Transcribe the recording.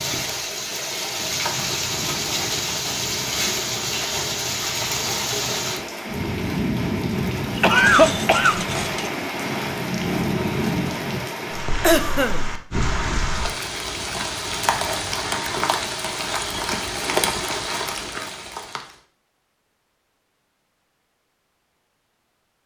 (no speech)